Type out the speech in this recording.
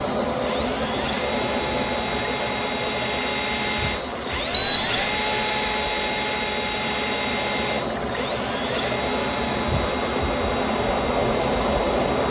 (no speech)